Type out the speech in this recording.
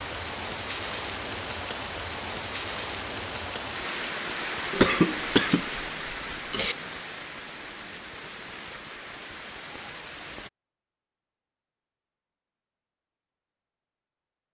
(no speech)